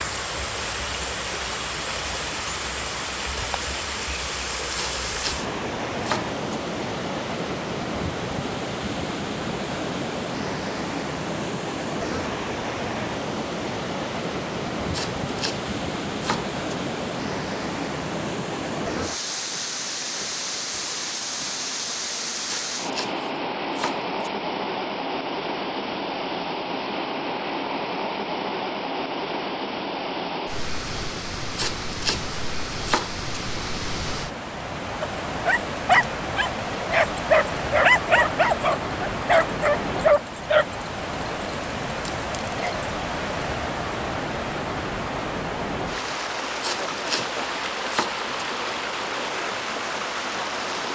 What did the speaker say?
(no speech)